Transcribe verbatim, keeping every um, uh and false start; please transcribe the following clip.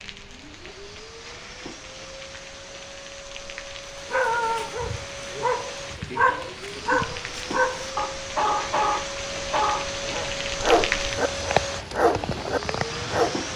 (no speech)